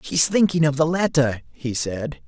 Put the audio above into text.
"He's thinking of the letter," he said.